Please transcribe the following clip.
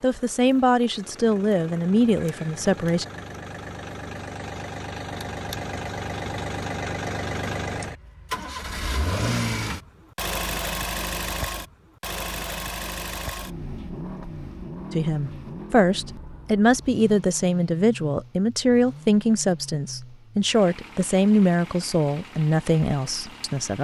though if the same body should still live, then immediately from the separation... to him. First, it must be either the same individual, immaterial, thinking substance, in short, the same numerical soul, and nothing else.